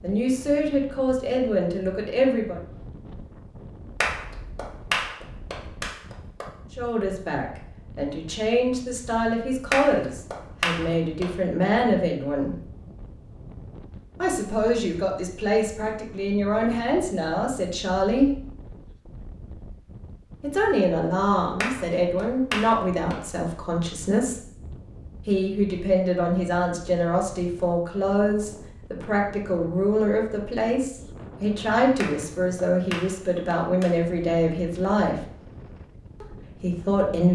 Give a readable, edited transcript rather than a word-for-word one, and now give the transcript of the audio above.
The new suit had caused Edwin to look at everybody. Shoulders back, and to change the style of his collars had made a different man of Edwin. "I suppose you've got this place practically in your own hands now," said Charlie. "It's only an alarm," said Edwin, not without self-consciousness. He who depended on his aunt's generosity for clothes, the practical ruler of the place. He tried to whisper as though he whispered about women every day of his life. He thought